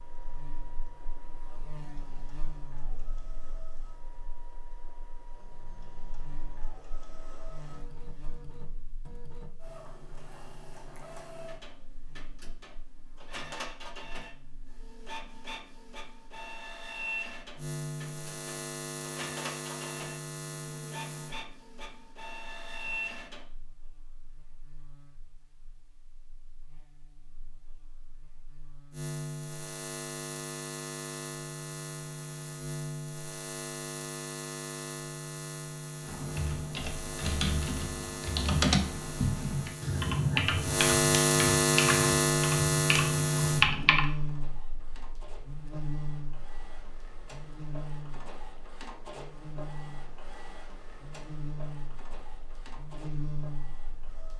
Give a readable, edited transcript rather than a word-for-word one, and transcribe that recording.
(no speech)